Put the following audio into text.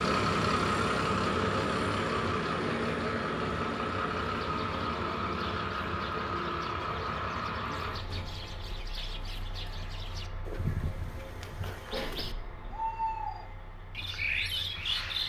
(no speech)